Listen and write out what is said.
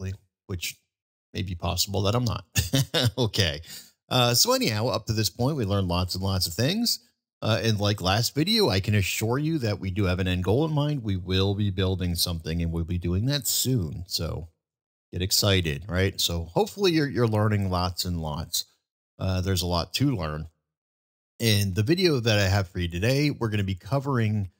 correctly, which may be possible that I'm not. Okay. So anyhow, up to this point, we learned lots and lots of things. And like last video, I can assure you that we do have an end goal in mind. We will be building something and we'll be doing that soon. So get excited, right? So hopefully you're learning lots and lots. There's a lot to learn. In the video that I have for you today, we're going to be covering